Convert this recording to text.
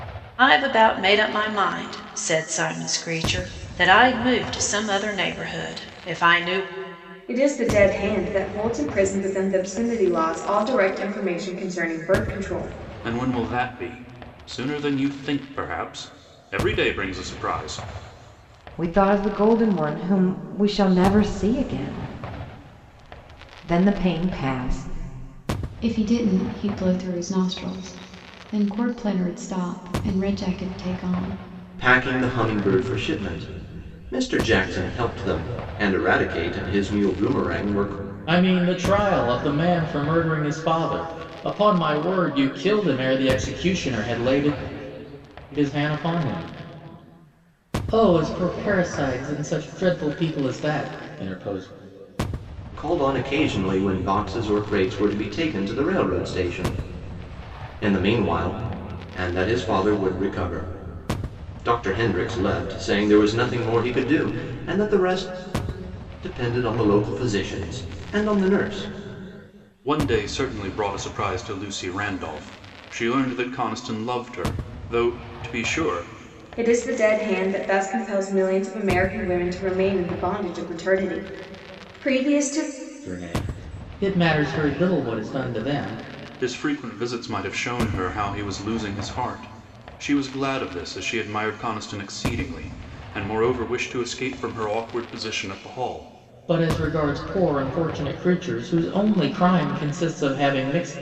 "I've about made up my mind," said Simon Screecher, "that I'd move to some other neighborhood, if I knew." It is the dead hand that holds imprisoned within the obscenity laws all direct information concerning birth control. And when will that be? Sooner than you think, perhaps. Every day brings a surprise. We thought of the Golden One, whom we shall never see again. Then the pain passed. If he didn't, he'd blow through his nostrils. Then Cord Planer would stop, and Red Jacket would take on. Packing the Hummingbird for shipment. Mr. Jackson helped them, and Eradicate and his mule Boomerang were... I mean the trial of the man for murdering his father. Upon my word, you killed him ere the executioner had laid his hand upon him. Oh, as for parasites and such dreadful people as that, interposed. Called on occasionally when boxes or freights were to be taken to the railroad station. In the meanwhile, and that his father would recover. Dr. Hendricks left, saying there was nothing more he could do, and that the rest depended on the local physicians and on the nurse. One day certainly brought a surprise to Lucy Randolph. She learned that Coniston loved her, though, to be sure, it is the dead hand that thus compels millions of American women to remain in the bondage of maternity. Previous to... It matters very little what is done to them. His frequent visits might have shown her how he was losing his heart. She was glad of this, as she admired Coniston exceedingly, and moreover wished to escape from her awkward position at the Hall. But as regards poor, unfortunate creatures whose only crime consists of having mixed